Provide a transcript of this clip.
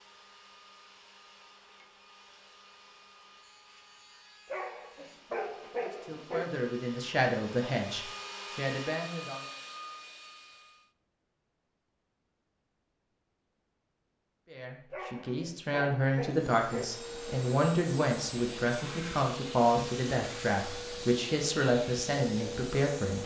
Still further within the shadow of the hedge, she had abandoned on despair. She gazed round her into the darkness, and wondered whence he would presently come to fall into the death trap which his relentless enemy had prepared for him.